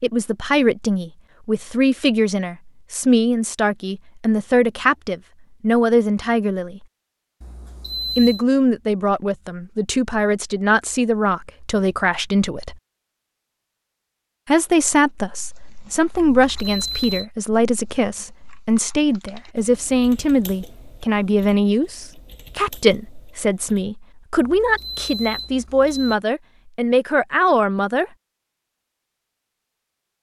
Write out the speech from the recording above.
It was the pirate dinghy, with 3 figures in her, Smee and Starkey, and the third a captive, no other than Tiger Lily. In the gloom that they brought with them, the 2 pirates did not see the rock till they crashed into it. As they sat thus, something brushed against Peter as light as a kiss, and stayed there, as if saying timidly, "Can I be of any use?" "Captain," said Smee, "could we not kidnap these boys' mother, and make her our mother?"